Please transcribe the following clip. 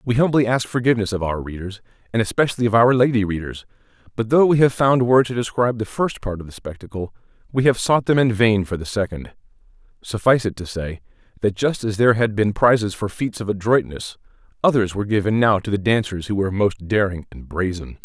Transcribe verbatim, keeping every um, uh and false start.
We humbly ask forgiveness of our readers, and especially of our lady readers, but though we have found words to describe the first part of the spectacle, we have sought them in vain for the second. Suffice it to say, that just as there had been prizes for feats of adroitness, others were given now to the dancers who were most daring and brazen.